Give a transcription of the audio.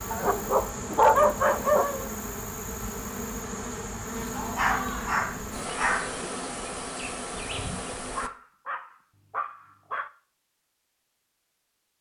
(no speech)